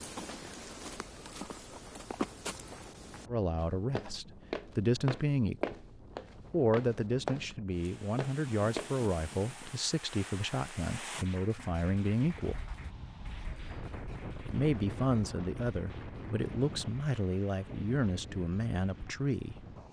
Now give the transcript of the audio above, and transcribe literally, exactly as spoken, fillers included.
Or allowed a rest, the distance being equal, or that the distance should be one hundred yards for a rifle to sixty for the shotgun, the mode of firing being equal. It may be fun, said the other, but it looks mightily like Uranus to a man up a tree.